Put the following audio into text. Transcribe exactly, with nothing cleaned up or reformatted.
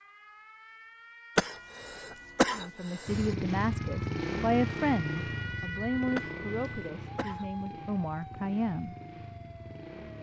from the city of Damascus by a friend, a blameless Herocrates whose name was Omar Khayyam.